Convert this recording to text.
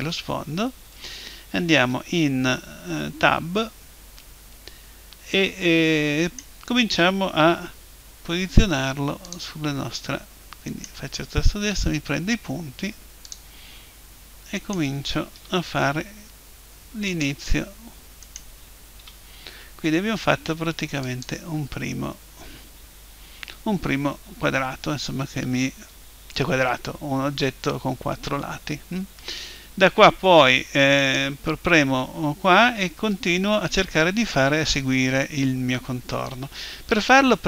lo sfondo, andiamo in tab e cominciamo a posizionarlo sulla nostra, quindi faccio tasto destro, mi prendo i punti e comincio a fare l'inizio. Quindi abbiamo fatto praticamente un primo quadrato, insomma, quadrato, un oggetto con 4 lati. Da qua poi premo qua e continuo a cercare di fare seguire il mio contorno. Per farlo